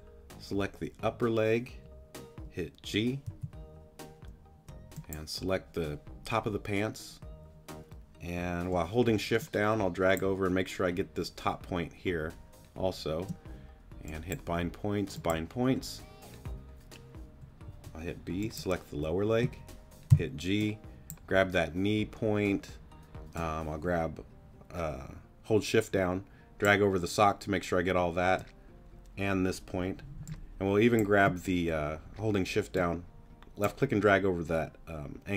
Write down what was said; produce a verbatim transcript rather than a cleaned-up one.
Select the upper leg, hit G, and select the top of the pants. And while holding shift down, I'll drag over and make sure I get this top point here also. And hit bind points, bind points. I'll hit B, select the lower leg, hit G, grab that knee point. Um, I'll grab, uh, hold shift down, drag over the sock to make sure I get all that and this point. And we'll even grab the, uh, holding shift down, left click and drag over that um,